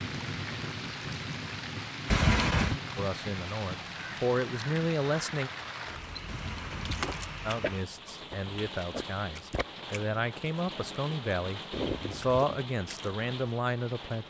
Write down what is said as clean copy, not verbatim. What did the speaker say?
For us in the north, for it was merely a lessening without mists and without skies, and then I came up a stony valley and saw against the random line of the plateau